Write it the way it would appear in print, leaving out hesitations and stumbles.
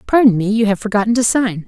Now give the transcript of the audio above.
Pardon me, you have forgotten to sign.